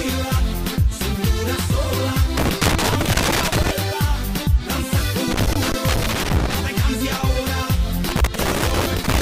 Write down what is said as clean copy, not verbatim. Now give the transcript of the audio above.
(no speech)